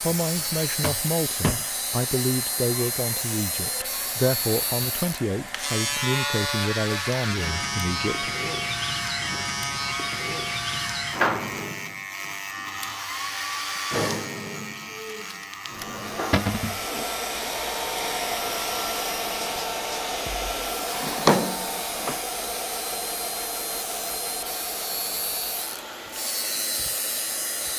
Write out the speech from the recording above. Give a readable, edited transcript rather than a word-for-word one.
On my information off Malta, I believed they were gone to Egypt. Therefore, on the 28th, I was communicating with Alexandria in Egypt.